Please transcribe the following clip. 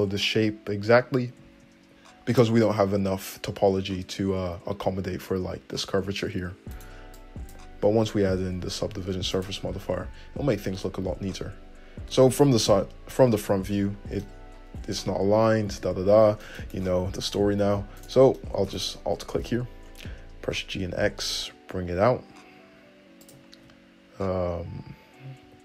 the shape exactly, because we don't have enough topology to accommodate for like this curvature here. But once we add in the subdivision surface modifier, it'll make things look a lot neater. So from the side, from the front view, it's not aligned, you know the story now. So I'll just alt click here, press G and X, bring it out.